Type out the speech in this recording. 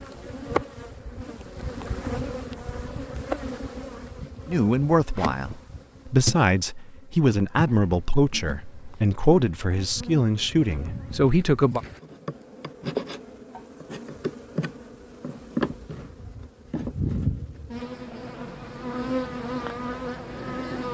New and worthwhile. Besides, he was an admirable poacher, and quoted for his skill in shooting, so he took a